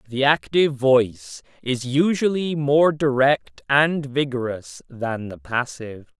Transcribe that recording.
The active voice is usually more direct and vigorous than the passive.